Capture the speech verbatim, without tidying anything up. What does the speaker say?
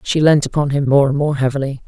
She leant upon him more and more heavily.